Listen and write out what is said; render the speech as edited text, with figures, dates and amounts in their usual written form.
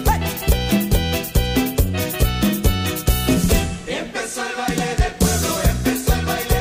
(no speech)